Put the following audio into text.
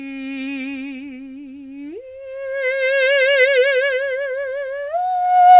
(no speech)